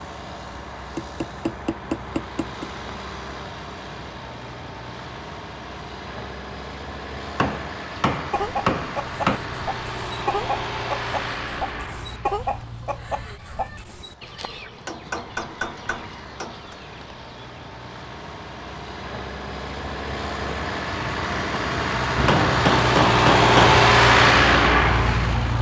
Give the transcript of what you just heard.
(no speech)